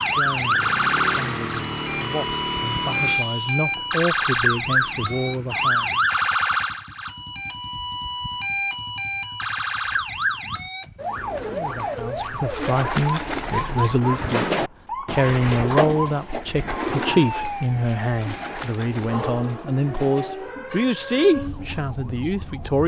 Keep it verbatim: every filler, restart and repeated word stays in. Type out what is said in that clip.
Wasps and butterflies knock awkwardly against the wall of the hive. The house with a frightened but resolute look, carrying a rolled up check kerchief in her hand. The reader went on and then paused. "Do you see?" shouted the youth. "Victoria